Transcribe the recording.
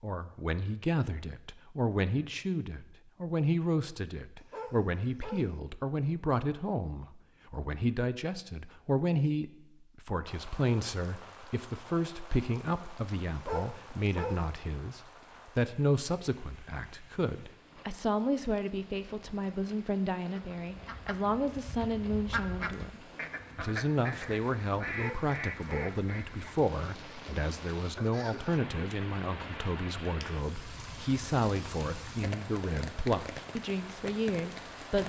or when he gathered it, or when he chewed it, or when he roasted it, or when he peeled, or when he brought it home, or when he digested, or when he... For 'tis plain, sir, if the first picking up of the apple made it not his, that no subsequent act could. I solemnly swear to be faithful to my bosom friend Diana Barry, as long as the sun and moon shall endure. It is enough they were held impracticable the night before, and as there was no alternative in my Uncle Toby's wardrobe, he sallied forth in the red pluck. He drinks for years, but